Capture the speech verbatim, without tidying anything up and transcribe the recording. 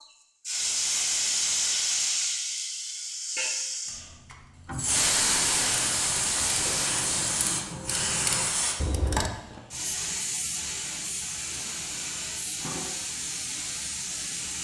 (no speech)